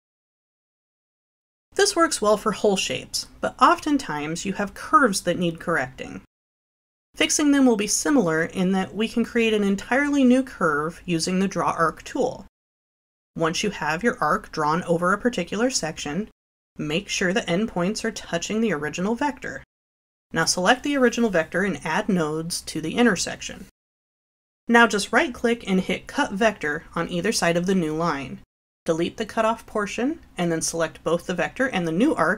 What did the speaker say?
This works well for whole shapes, but oftentimes you have curves that need correcting. Fixing them will be similar in that we can create an entirely new curve using the Draw Arc tool. Once you have your arc drawn over a particular section, make sure the endpoints are touching the original vector. Now select the original vector and add nodes to the intersection. Now just right-click and hit Cut Vector on either side of the new line. Delete the cut off portion, and then select both the vector and the new arc